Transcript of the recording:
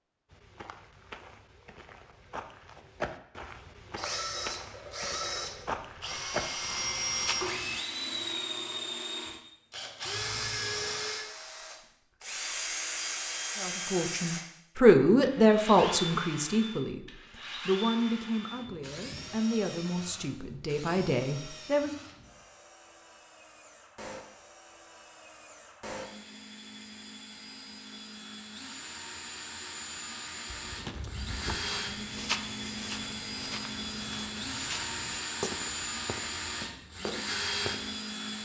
Proportion. True, their faults increased equally. The one became uglier, and the other more stupid day by day. There was